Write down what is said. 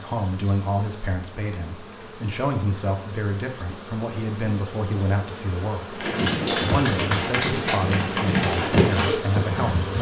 home doing all his parents bade him, and showing himself very different from what he had been before he went out to see the world. One day he said to his father that he was going to marry and have a house of his